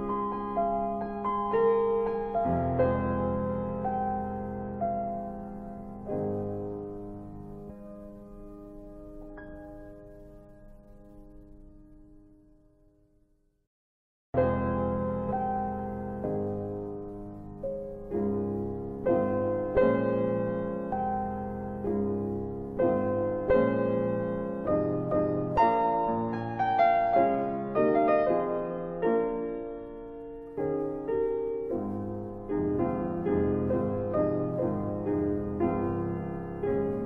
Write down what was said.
(no speech)